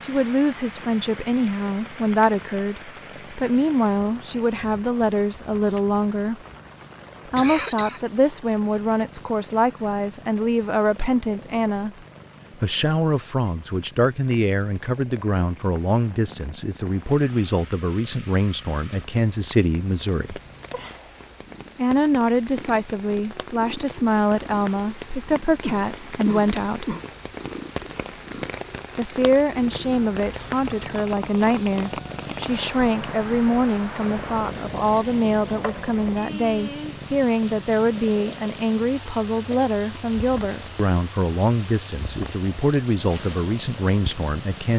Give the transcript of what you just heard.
She would lose his friendship anyhow when that occurred, but meanwhile she would have the letters a little longer. Alma thought that this whim would run its course likewise, and leave a repentant Anna. A shower of frogs which darkened the air and covered the ground for a long distance is the reported result of a recent rainstorm at Kansas City, Missouri. Anna nodded decisively, flashed a smile at Alma, picked up her cat, and went out. The fear and shame of it haunted her like a nightmare. She shrank every morning from the thought of all the mail that was coming that day, fearing that there would be an angry, puzzled letter from Gilbert. Ground for a long distance is the reported result of a recent rainstorm at Kansas